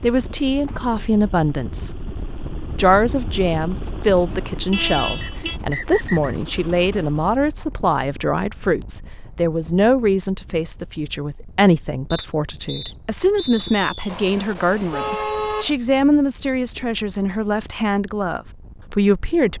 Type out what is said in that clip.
There was tea and coffee in abundance. Jars of jam filled the kitchen shelves, and if this morning she laid in a moderate supply of dried fruits, there was no reason to face the future with anything but fortitude. As soon as Miss Mapp had gained her garden room, she examined the mysterious treasures in her left-hand glove, for you appeared to